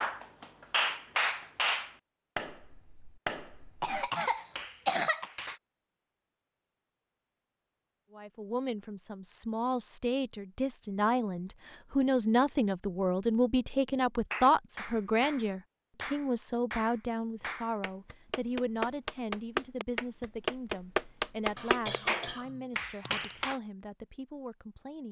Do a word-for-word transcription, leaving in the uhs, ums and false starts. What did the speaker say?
Wife, a woman from some small state or distant island, who knows nothing of the world and will be taken up with thoughts of her grandeur. The king was so bowed down with sorrow that he would not attend even to the business of the kingdom, and at last his prime minister had to tell him that the people were complaining